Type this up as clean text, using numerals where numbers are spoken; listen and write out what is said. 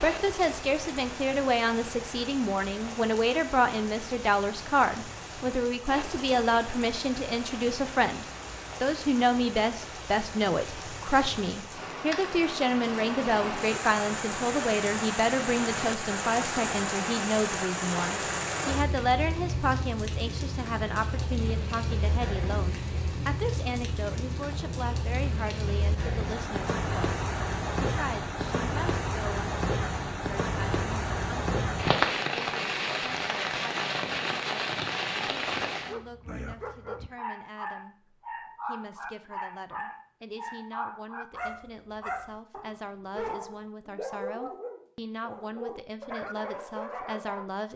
Breakfast had scarcely been cleared away on the succeeding morning when a waiter brought in Mr. Dowler's card, with a request to be allowed permission to introduce a friend. "Those who know me best know it. Crush me!" Here the fierce gentleman rang the bell with great violence and told the waiter he'd better bring the toast in 5 seconds or he'd know the reason why. He had the letter in his pocket and was anxious to have an opportunity of talking to Hetty alone. At this anecdote his lordship laughed very heartily and told the listeners to go. Besides, she must go on account of some church matter, and her uncle himself, Sir Adrian, sent her partly to see Elsie. His face and look were enough to determine Adam. He must give her the letter. And is he not one with the infinite love itself, as our love is one with our sorrow? Is he not one with the infinite love itself, as our love